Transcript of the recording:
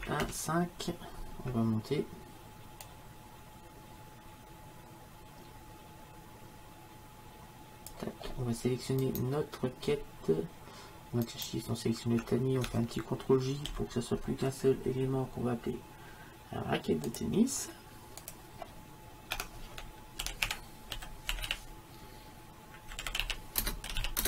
1, 5, on va monter. Tac, on va sélectionner notre quête. On va chercher, on sélectionne le tamis, on fait un petit CTRL J pour que ce soit plus qu'un seul élément qu'on va appeler la raquette de tennis.